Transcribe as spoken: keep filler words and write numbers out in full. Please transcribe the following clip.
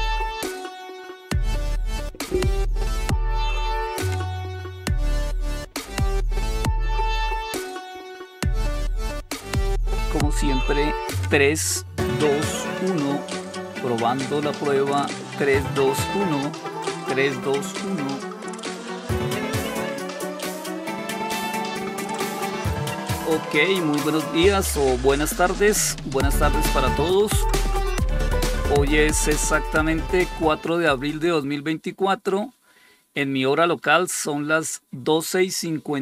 Como siempre, tres, dos, uno, probando la prueba, tres, dos, uno, tres, dos, uno. Ok, muy buenos días o buenas tardes, buenas tardes para todos. Hoy es exactamente cuatro de abril de dos mil veinticuatro. En mi hora local son las doce y cincuenta.